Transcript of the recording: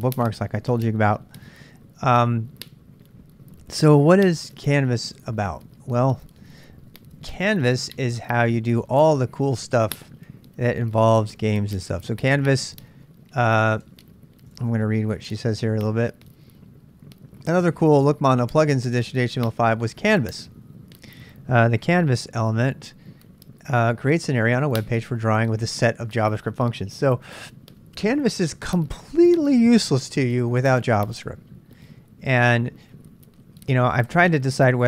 bookmarks like I told you about. So what is Canvas about? Well, Canvas is how you do all the cool stuff that involves games and stuff. So Canvas, I'm going to read what she says here a little bit. Another cool Look Mono plugins addition to HTML5 was Canvas. The Canvas element creates an area on a web page for drawing with a set of JavaScript functions. So Canvas is completely useless to you without JavaScript. And, you know, I've tried to decide whether